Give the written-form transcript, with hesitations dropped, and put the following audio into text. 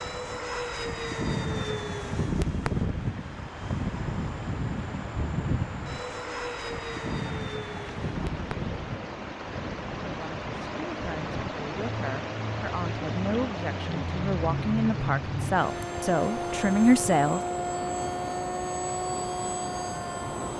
Her aunt had no objection to her walking in the park itself, so, trimming her sails,